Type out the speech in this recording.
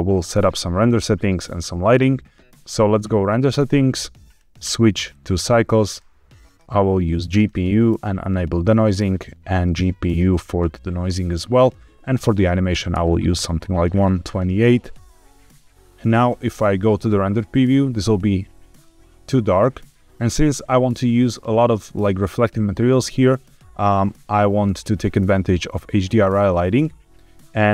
We'll set up some render settings and some lighting. So let's go render settings, switch to cycles. I will use GPU and enable denoising, and GPU for the denoising as well. And for the animation, I will use something like 128. And now if I go to the render preview, this will be too dark. And since I want to use a lot of like reflective materials here, I want to take advantage of HDRI lighting.